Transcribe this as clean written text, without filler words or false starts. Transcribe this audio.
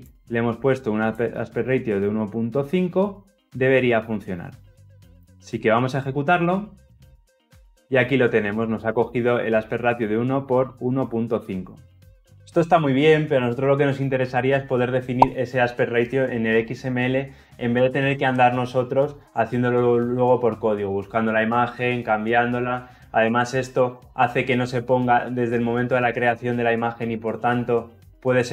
le hemos puesto un aspect ratio de 1.5, debería funcionar. Así que vamos a ejecutarlo y aquí lo tenemos, nos ha cogido el aspect ratio de 1 por 1.5. Esto está muy bien, pero a nosotros lo que nos interesaría es poder definir ese aspect ratio en el XML en vez de tener que andar nosotros haciéndolo luego por código, buscando la imagen, cambiándola. Además, esto hace que no se ponga desde el momento de la creación de la imagen y por tanto puede ser